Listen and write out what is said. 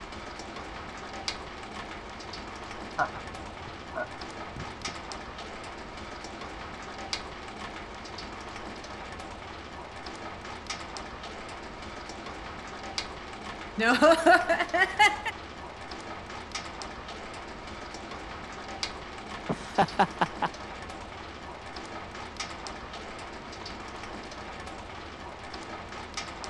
No.